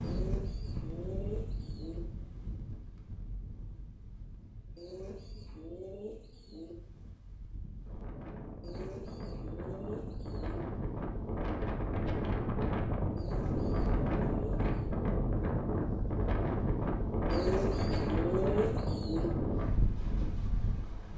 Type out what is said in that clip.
(no speech)